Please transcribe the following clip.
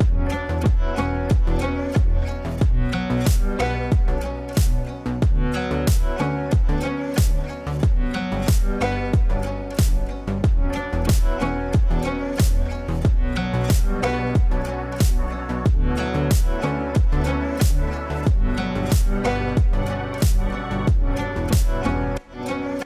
(no speech)